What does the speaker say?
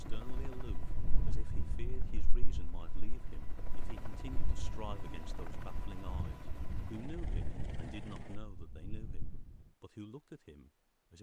sternly aloof, as if he feared his reason might leave him if he continued to strive against those baffling eyes, who knew him and did not know that they knew him, but who looked at him